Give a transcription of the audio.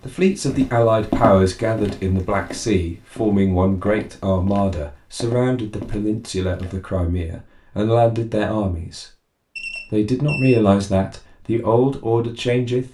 The fleets of the Allied powers gathered in the Black Sea, forming one great armada, surrounded the peninsula of the Crimea and landed their armies. They did not realize that the old order changeth